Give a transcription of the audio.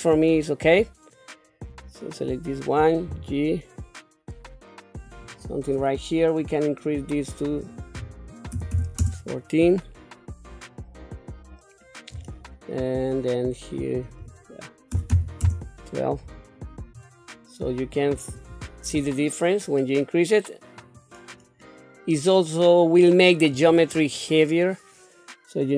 for me is okay. So select this one, G, something right here. We can increase this to 14, and then here 12. So you can see the difference when you increase it. It also will make the geometry heavier, so you